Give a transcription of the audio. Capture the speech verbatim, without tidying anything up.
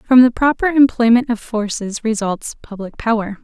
From the proper employment of forces results public power.